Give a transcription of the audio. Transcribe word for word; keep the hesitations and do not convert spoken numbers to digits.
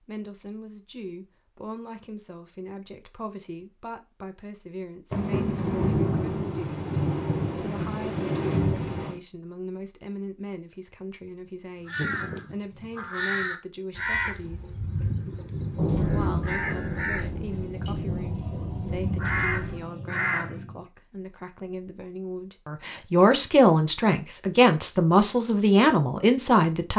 Mendelssohn was a Jew, born like himself in abject poverty, but by perseverance he made his way through incredible difficulties to the highest literary reputation among the most eminent men of his country and of his age, and obtained the name of the Jewish Socrates. Meanwhile no sound was heard, even in the coffee room, save the ticking of the old grandfather's clock and the crackling of the burning wood. Your skill and strength against the muscles of the animal inside the